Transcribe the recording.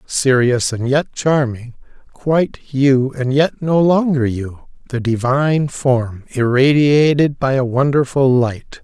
serious and yet charming, quite you and yet no longer you, the divine form irradiated by a wonderful light.